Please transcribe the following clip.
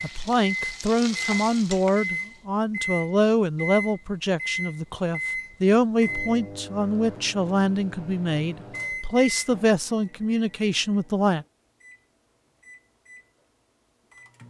A plank thrown from on board onto a low and level projection of the cliff, the only point on which a landing could be made, placed the vessel in communication with the land.